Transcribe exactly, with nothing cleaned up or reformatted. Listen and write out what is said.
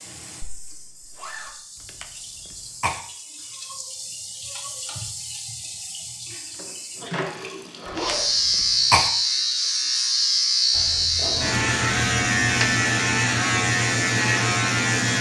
(no speech)